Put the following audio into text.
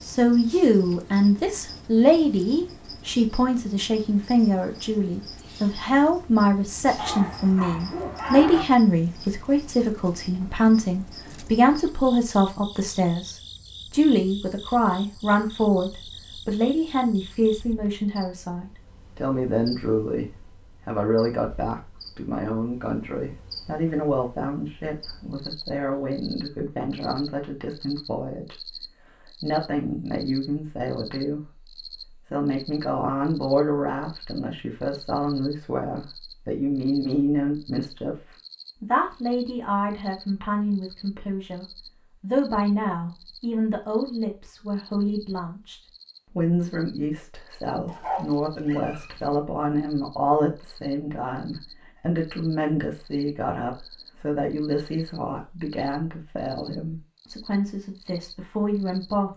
So you and this lady, she pointed a shaking finger at Julie, have held my reception for me. Lady Henry, with great difficulty and panting, began to pull herself up the stairs. Julie, with a cry, ran forward, but Lady Henry fiercely motioned her aside. Tell me then, Julie, have I really got back to my own country? Not even a well-found ship with a fair wind could venture on such a distant voyage. Nothing that you can say will do. So make me go on board a raft unless you first solemnly swear that you mean me no mischief. That lady eyed her companion with composure, though by now even the old lips were wholly blanched. Winds from east, south, north, and west fell upon him all at the same time, and a tremendous sea got up, so that Ulysses' heart began to fail him. Consequences of this before you embark